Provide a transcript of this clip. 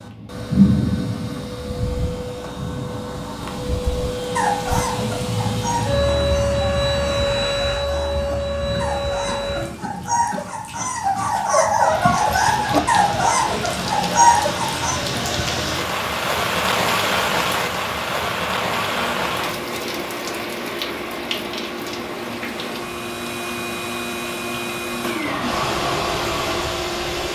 (no speech)